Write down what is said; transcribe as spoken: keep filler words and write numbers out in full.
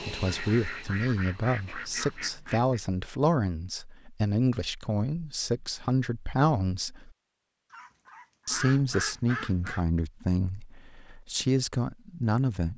It was worth to me above six thousand florins; in English coin, six hundred pounds. Seems a sneaking kind of thing. She has got none of it.